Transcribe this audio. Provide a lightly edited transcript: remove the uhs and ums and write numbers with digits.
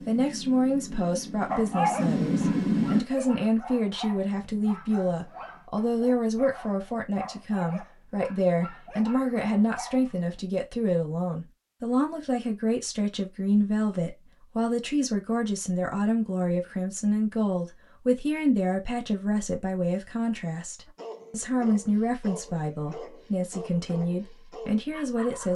The next morning's post brought business letters, and Cousin Anne feared she would have to leave Beulah, although there was work for a fortnight to come, right there, and Margaret had not strength enough to get through it alone. The lawn looked like a great stretch of green velvet, while the trees were gorgeous in their autumn glory of crimson and gold, with here and there a patch of russet by way of contrast. "This is Harmon's New Reference Bible," Nancy continued, "and here is what it says